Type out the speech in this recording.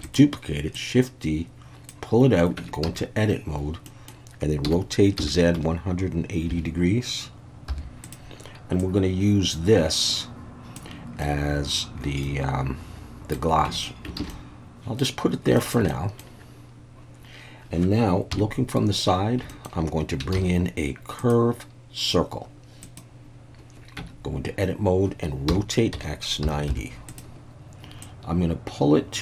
duplicate it, Shift D, pull it out, go into edit mode, and then rotate Z 180 degrees. And we're going to use this as the glass. I'll just put it there for now. And now, looking from the side, I'm going to bring in a curve circle. Go into edit mode and rotate X 90. I'm going to pull it